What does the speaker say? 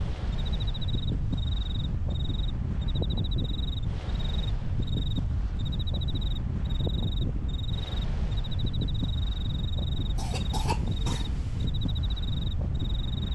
(no speech)